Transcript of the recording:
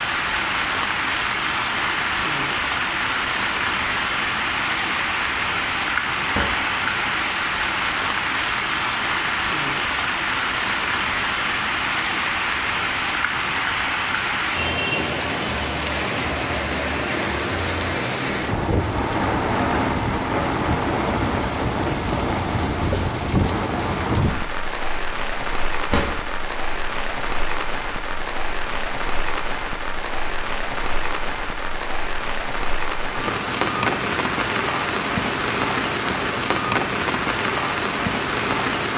(no speech)